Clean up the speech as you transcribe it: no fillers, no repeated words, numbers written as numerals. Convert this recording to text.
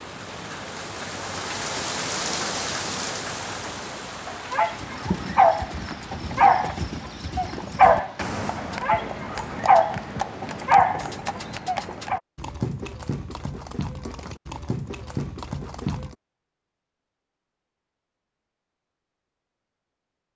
(no speech)